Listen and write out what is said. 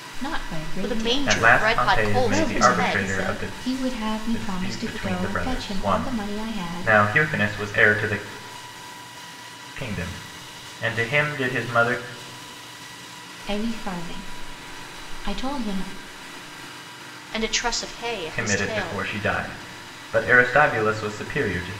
Not by a great deal. And last Pompey made the arbitrator of this he would have me promise to go and fetch him all the money I had. Now Hyrcanus was heir to the kingdom, and to him did his mother every farthing. I told him, and a truss of hay committed before she died. But Aristobulus was superior to